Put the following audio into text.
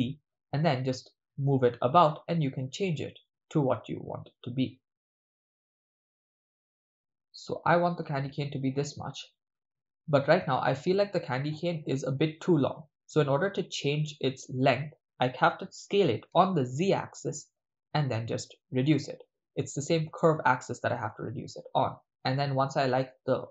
and then just move it about and you can change it to what you want it to be. So I want the candy cane to be this much, but right now I feel like the candy cane is a bit too long. So in order to change its length, I have to scale it on the z-axis and then just reduce it. It's the same curve axis that I have to reduce it on. And then once I like the